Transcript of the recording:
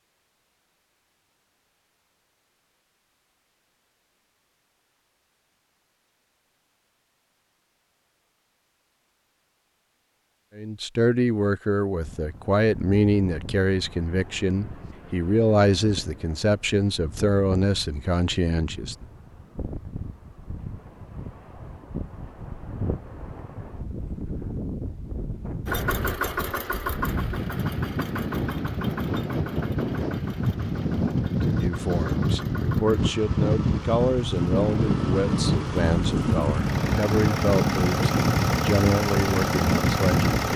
A sturdy worker with a quiet meaning that carries conviction, he realizes the conceptions of thoroughness and conscientiousness. New forms. Reports should note the colors and relative widths of bands of color, covering felt loops, generally working on sledges.